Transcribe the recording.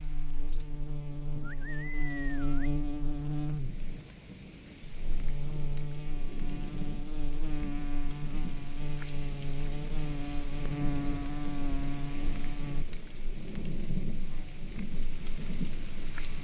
(no speech)